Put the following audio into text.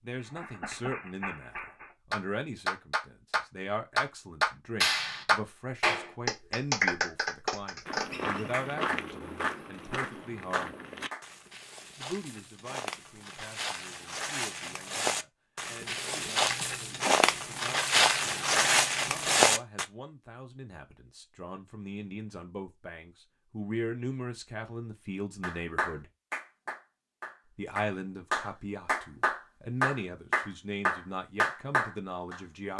There's nothing certain in the matter. Under any circumstances, they are excellent to drink, of a freshness quite enviable for the climate, and without accident, and perfectly hard. The booty was divided between the passengers and 2 of the Jangada, and Nakagawa has 1,000 inhabitants, drawn from the Indians on both banks, who rear numerous cattle in the fields in the neighborhood. The island of Kapiatu, and many others whose names have not yet come to the knowledge of geographers.